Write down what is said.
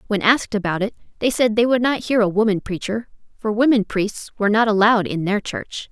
When asked about it, they said they would not hear a woman preacher, for women priests were not allowed in their church.